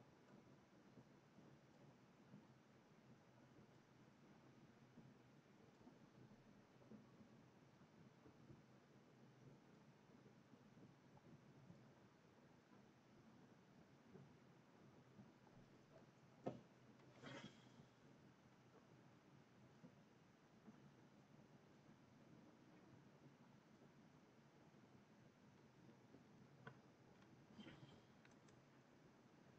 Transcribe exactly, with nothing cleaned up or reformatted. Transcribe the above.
(no speech)